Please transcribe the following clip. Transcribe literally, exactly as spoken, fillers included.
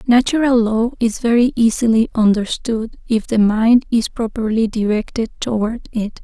Natural law is very easily understood if the mind is properly directed toward it.